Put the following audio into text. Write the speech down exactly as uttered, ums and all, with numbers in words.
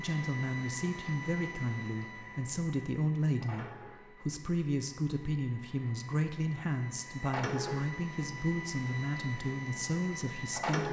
The gentleman received him very kindly, and so did the old lady, whose previous good opinion of him was greatly enhanced by his wiping his boots on the mat until the soles of his feet